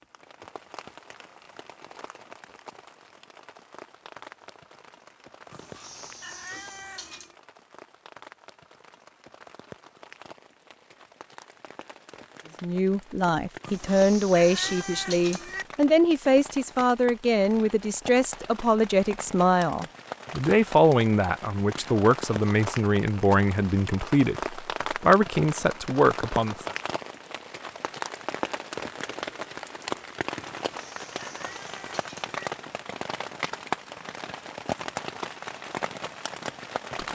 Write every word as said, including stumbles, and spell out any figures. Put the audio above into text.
New life. He turned away sheepishly, and then he faced his father again with a distressed, apologetic smile. The day following that on which the works of the masonry and boring had been completed, Barbicane set to work upon the fence.